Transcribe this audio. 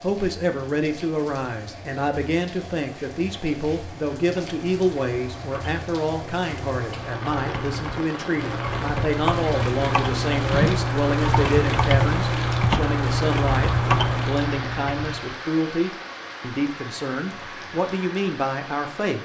Hope is ever ready to arise, and I began to think that these people, though given to evil ways, were after all kind-hearted, and might listen to entreaty. Might they not all belong to the same race, dwelling as they did in caverns, shunning the sunlight, blending kindness with cruelty and deep concern? What do you mean by our faith?